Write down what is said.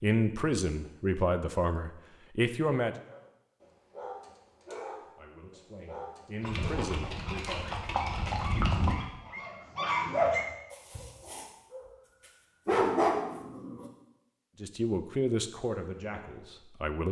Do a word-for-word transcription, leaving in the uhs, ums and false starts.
"In prison," replied the farmer. "If you are met..." "I will explain. In prison," replied. "Just you will clear this court of the jackals. I will